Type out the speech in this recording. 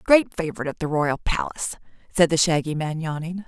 great favorite at the royal palace," said the Shaggy Man, yawning.